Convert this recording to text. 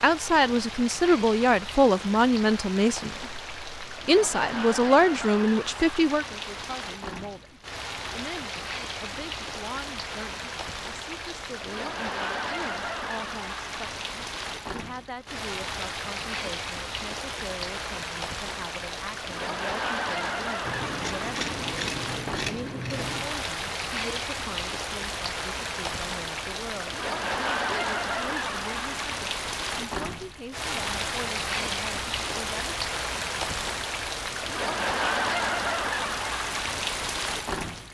Outside was a considerable yard full of monumental masonry. Inside was a large room in which 50 workers were carving and molding. The men a big blonde burner, a secret sizzle, and all hands questions. He had that degree of self-concentration which necessarily accompanies the habit of acting in well-considered rooms, whatever the case, and if he could have told him, he would have declined to see himself disapproved by men of the world. Until he hastened on before this little man was ever.